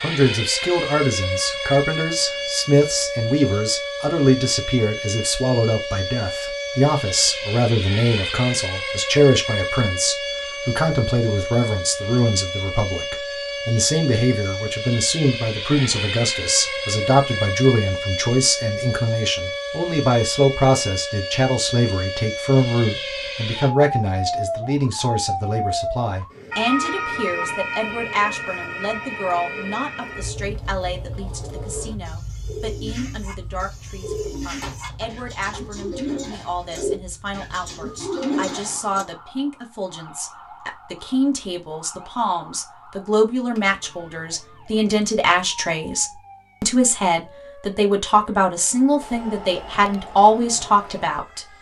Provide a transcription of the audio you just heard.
Hundreds of skilled artisans, carpenters, smiths, and weavers utterly disappeared as if swallowed up by death. The office, or rather the name of consul, was cherished by a prince, who contemplated with reverence the ruins of the Republic, and the same behavior which had been assumed by the prudence of Augustus was adopted by Julian from choice and inclination. Only by a slow process did chattel slavery take firm root and become recognized as the leading source of the labor supply. And it appears that Edward Ashburnham led the girl not up the straight alley that leads to the casino, but in under the dark trees of the park. Edward Ashburnham told me all this in his final outburst. I just saw the pink effulgence, the cane tables, the palms, the globular match holders, the indented ashtrays. Into his head that they would talk about a single thing that they hadn't always talked about.